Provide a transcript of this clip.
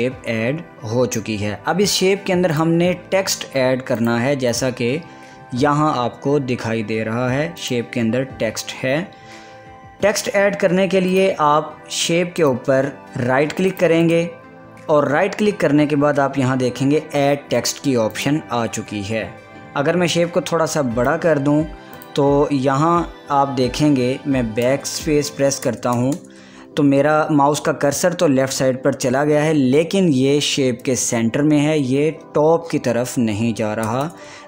Shape add हो चुकी है। अब इस शेप के अंदर हमने टेक्स्ट ऐड करना है, जैसा कि यहाँ आपको दिखाई दे रहा है शेप के अंदर टेक्स्ट है। टेक्स्ट ऐड करने के लिए आप शेप के ऊपर राइट क्लिक करेंगे और राइट क्लिक करने के बाद आप यहाँ देखेंगे ऐड टेक्स्ट की ऑप्शन आ चुकी है। अगर मैं शेप को थोड़ा सा बड़ा कर दूँ तो यहाँ आप देखेंगे मैं बैक स्पेस प्रेस करता हूँ तो मेरा माउस का कर्सर तो लेफ़्ट साइड पर चला गया है, लेकिन ये शेप के सेंटर में है, ये टॉप की तरफ नहीं जा रहा।